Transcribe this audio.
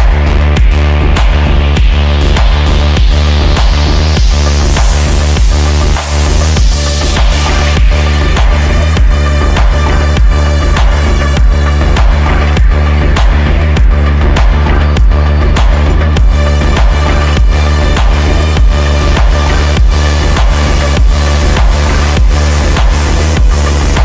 (no speech)